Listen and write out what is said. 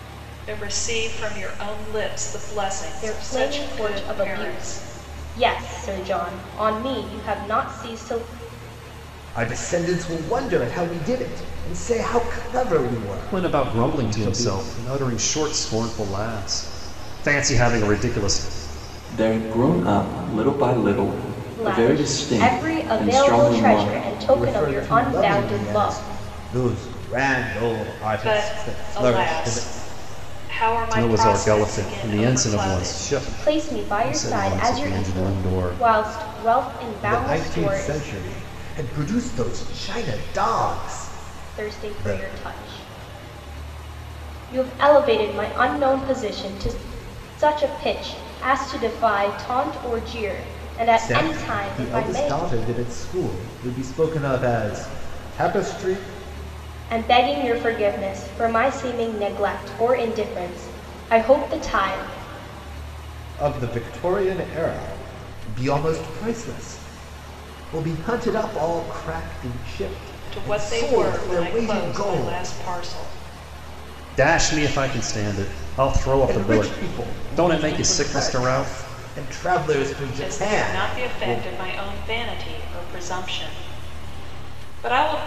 and receive from your own lips the blessings of such good parents. Yes, Sir John, on me you have not ceased to... Our descendants will wonder at how we did it, and say how clever we were. Went about grumbling to himself and uttering short, scornful laughs. Fancy having a ridiculous... There had grown up, little by little, a very distinct every available treasure and token of your unbounded love. Those grand old artists that flourished. How are my prospects again the ensign of one's ship. Place me by your side as your equal, whilst wealth in boundless storage. The 19th century had produced those China dogs. Thirsty for your touch. You have elevated my unknown position to such a pitch as to defy taunt or jeer, and at any time, if I may... The eldest daughter did at school would be spoken of as tapestry. And begging your forgiveness for my seeming neglect or indifference, I hope the time of the Victorian era will be almost priceless. Will be hunted up all cracked and chipped to what they were when I closed my last parcel. Dash me if I can stand it. I'll throw up the billet. Don't it make you sick, Mr. Ralph? And travelers from Japan. This cannot be affected my own vanity or presumption. But I will